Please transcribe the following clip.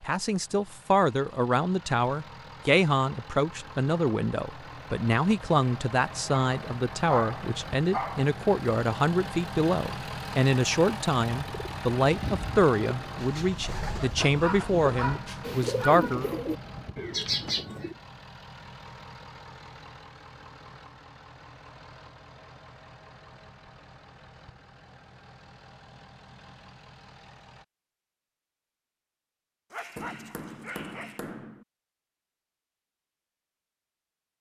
Passing still farther around the tower, Gahan approached another window, but now he clung to that side of the tower which ended in a courtyard 100 feet below, and in a short time the light of Thuria would reach him. The chamber before him was darker